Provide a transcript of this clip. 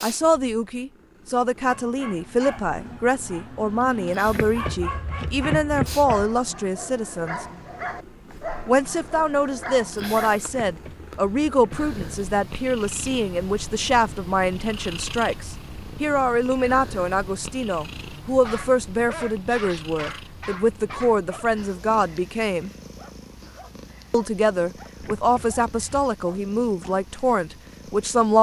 I saw the Uki, saw the Catilini, Philippi, Greci, Ormani, and Alberici, even in their fall illustrious citizens. Whence if thou notest this and what I said, a regal prudence is that peerless seeing in which the shaft of my intention strikes. Here are Illuminato and Agostino, who of the first barefooted beggars were, that with the cord the friends of God became. Together, with office apostolical he moved like torrent, which some